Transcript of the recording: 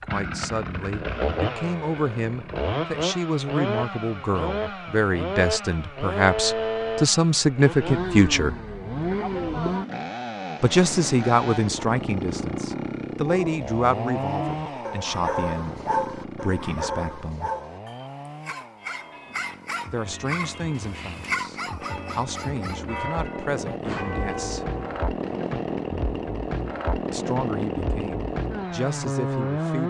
Quite suddenly, it came over him that she was a remarkable girl, very destined, perhaps, to some significant future. But just as he got within striking distance, the lady drew out a revolver and shot the animal, breaking his backbone. There are strange things in flowers. How strange, we cannot at present even guess. The stronger he became, just as if he were feeding